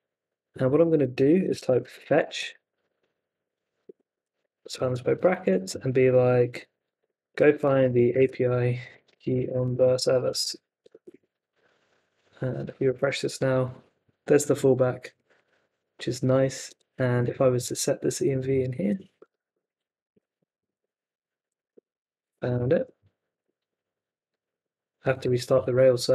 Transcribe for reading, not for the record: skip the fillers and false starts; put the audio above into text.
Now what I'm going to do is type fetch, silence by brackets, and be like, go find the API key on the service. And if we refresh this now, there's the fallback, which is nice. And if I was to set this env in here, found it, I have to restart the Rails server.